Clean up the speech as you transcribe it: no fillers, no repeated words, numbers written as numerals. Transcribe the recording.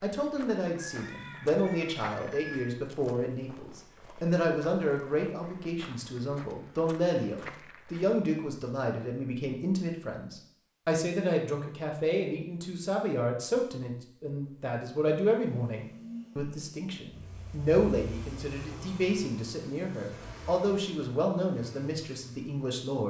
I told him that I had seen him, then only a child, 8 years before in Naples, and that I was under great obligations to his uncle, Don Lelio. The young duke was delighted, and we became intimate friends. I say that I had drunk a café and eaten 2 Savoyards soaked in it, and that is what I do every morning. With distinction. No lady considered it debasing to sit near her, although she was well known as the mistress of the English lord.